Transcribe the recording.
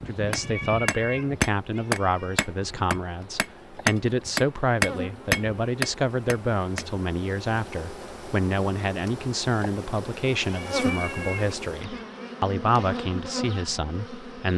After this, they thought of burying the captain of the robbers with his comrades, and did it so privately that nobody discovered their bones till many years after, when no one had any concern in the publication of this remarkable history. Ali Baba came to see his son, and